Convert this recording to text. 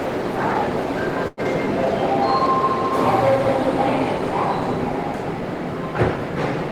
(no speech)